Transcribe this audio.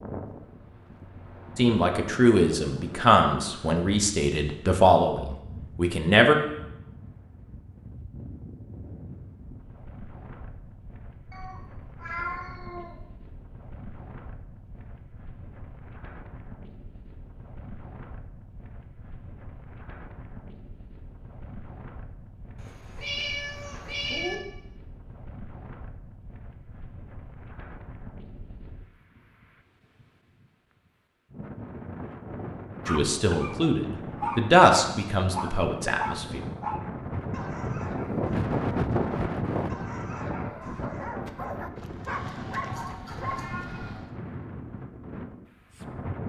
Seem like a truism becomes, when restated, the following. We can never is still included. The dusk becomes the poet's atmosphere.